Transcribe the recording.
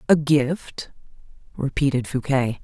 A gift? Repeated Fouquet.